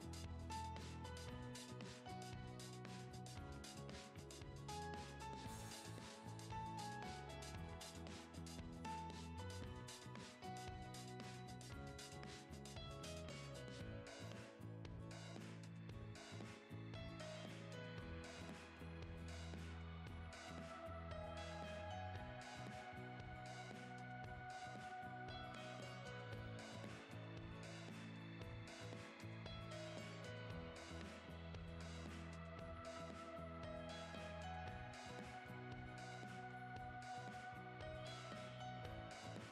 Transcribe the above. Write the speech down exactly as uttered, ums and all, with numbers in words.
(no speech)